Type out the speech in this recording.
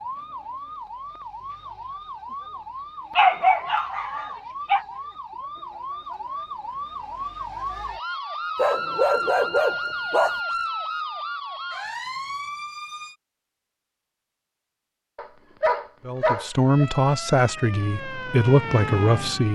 Belt of storm-tossed sastrugi, it looked like a rough sea.